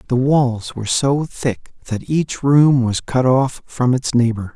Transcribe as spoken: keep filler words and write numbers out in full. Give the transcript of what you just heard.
The walls were so thick that each room was cut off from its neighbor.